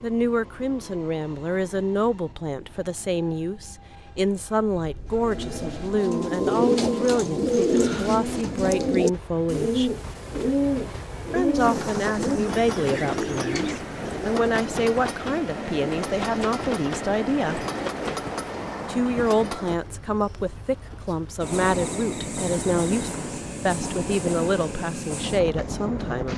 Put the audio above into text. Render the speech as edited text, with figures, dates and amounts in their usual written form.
The newer Crimson Rambler is a noble plant for the same use, in sunlight gorgeous of bloom and always brilliant with its glossy bright green foliage. Friends often ask me vaguely about peonies, and when I say what kind of peonies, they have not the least idea. 2-year-old plants come up with thick clumps of matted root that is now useless, best with even a little passing shade at some time of